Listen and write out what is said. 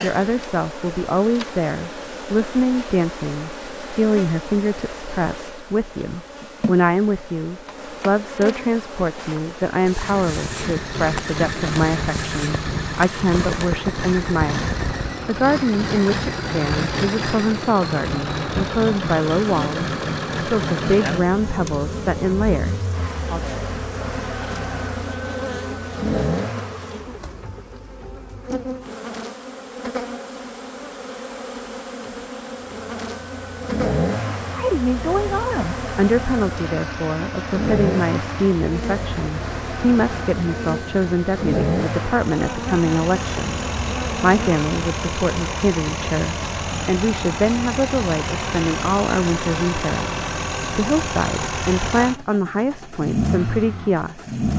Your other self will be always there, listening, dancing, feeling her fingertips pressed, with you. When I am with you, love so transports me that I am powerless to express the depth of my affection. I can but worship and admire it. The garden in which it stands is a Provençal garden, enclosed by low walls, built of big round pebbles set in layers. What is going on? Under penalty, therefore, of forfeiting my esteem and affection, he must get himself chosen deputy in the department at the coming election. My family would support his candidature, and we should then have the delight of spending all our winters in Paris. The hillside, and plant on the highest point some pretty kiosks,